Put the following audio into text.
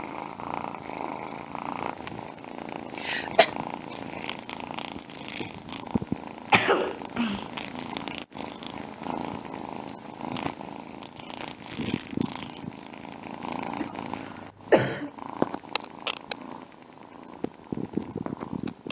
(no speech)